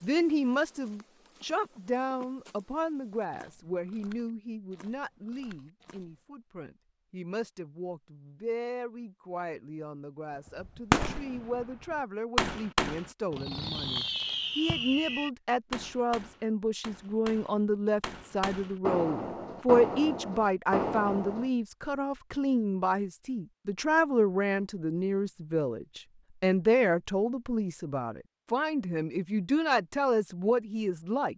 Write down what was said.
Then he must have jumped down upon the grass where he knew he would not leave any footprint. He must have walked very quietly on the grass up to the tree where the traveler was sleeping and stolen the money. He had nibbled at the shrubs and bushes growing on the left side of the road, for at each bite I found the leaves cut off clean by his teeth. The traveler ran to the nearest village, and there told the police about it. Find him if you do not tell us what he is like,